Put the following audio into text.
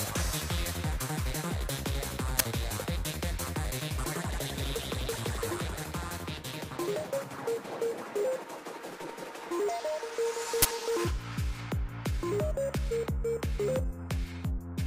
(no speech)